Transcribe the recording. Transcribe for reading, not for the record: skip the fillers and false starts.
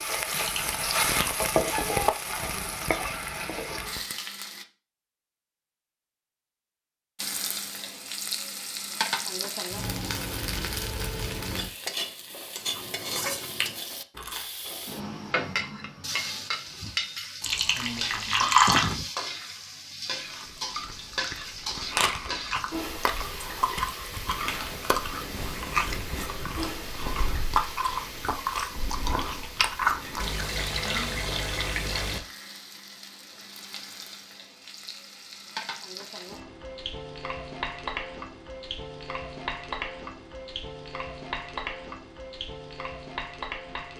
(no speech)